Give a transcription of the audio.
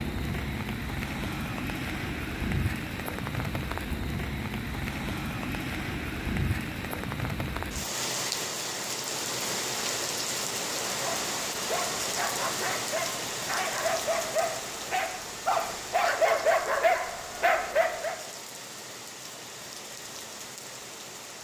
(no speech)